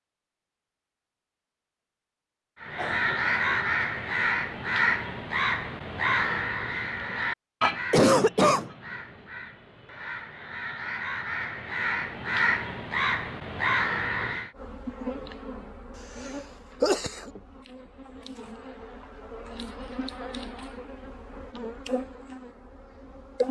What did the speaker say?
(no speech)